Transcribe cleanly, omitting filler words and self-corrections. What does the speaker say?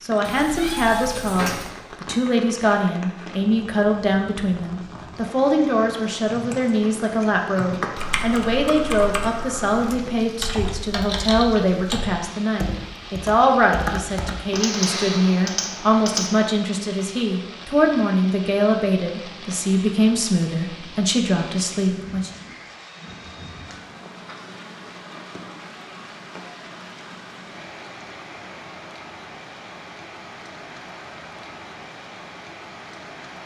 So a hansom cab was called. The two ladies got in, Amy cuddled down between them. The folding doors were shut over their knees like a laprobe, and away they drove up the solidly paved streets to the hotel where they were to pass the night. "It's all right," he said to Katie, who stood near, almost as much interested as he. Toward morning the gale abated, the sea became smoother, and she dropped asleep.